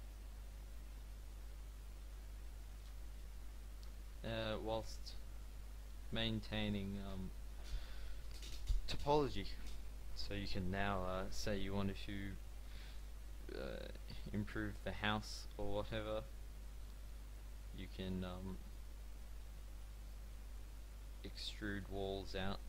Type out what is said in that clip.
whilst maintaining topology. So you can now say you wanted to improve the house or whatever. You can extrude walls out